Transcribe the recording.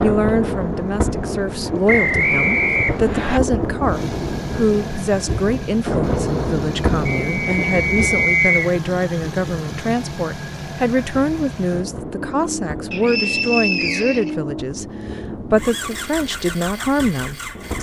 He learned from domestic serfs loyal to him that the peasant Karp, who possessed great influence in the village commune and had recently been away driving a government transport, had returned with news that the Cossacks were destroying deserted villages, but that the French did not harm them.